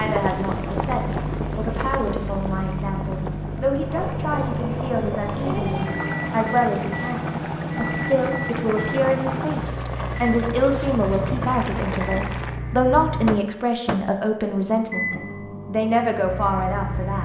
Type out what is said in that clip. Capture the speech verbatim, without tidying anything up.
Neither has not the sense or the power to follow my example, though he does try to conceal his uneasiness as well as he can. But still it will appear in his face, and his ill humor will peep out at intervals, though not in the expression of open resentment. They never go far enough for that.